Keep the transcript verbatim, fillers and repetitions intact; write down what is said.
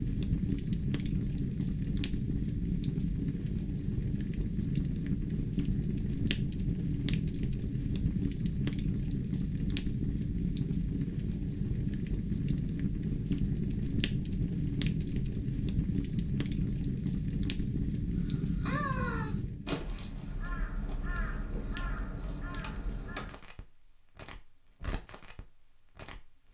(no speech)